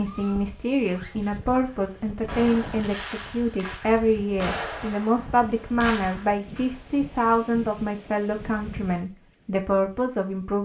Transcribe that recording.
Anything mysterious in a purpose entertained and executed every year in the most public manner by 50,000 of my fellow countrymen, the purpose of improving